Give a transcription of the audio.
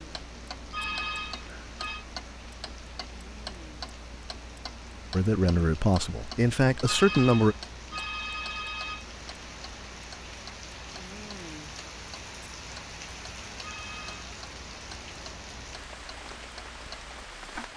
that render it possible. In fact, a certain number